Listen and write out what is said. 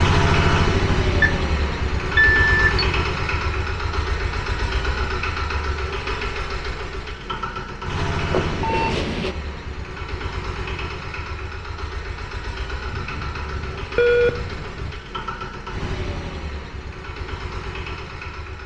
(no speech)